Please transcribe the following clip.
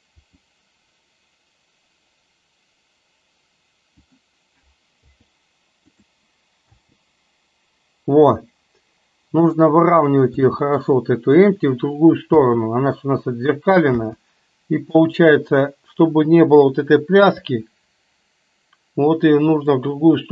Вот. Нужно выравнивать ее хорошо, вот эту empty, в другую сторону. Она же у нас отзеркаленная. И получается, чтобы не было вот этой пляски, вот ее нужно в другую сторону.